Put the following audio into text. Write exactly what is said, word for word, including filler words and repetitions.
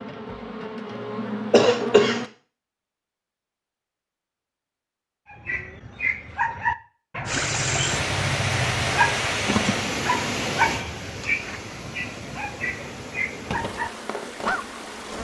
(no speech)